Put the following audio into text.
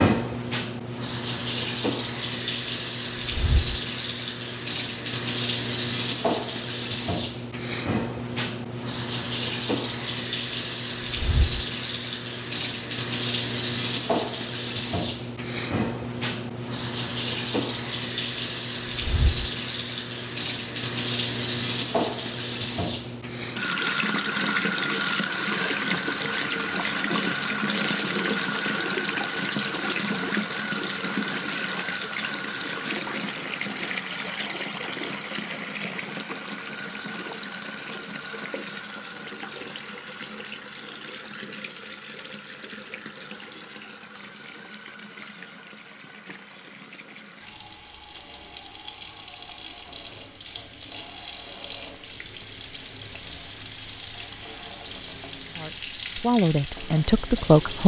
Swallowed it and took the cloak home.